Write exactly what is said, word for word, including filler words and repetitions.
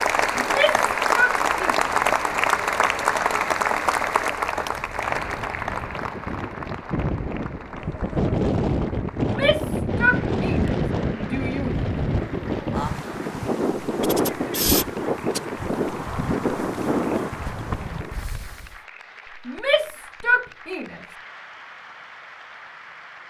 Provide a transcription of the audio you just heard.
Mister Penis.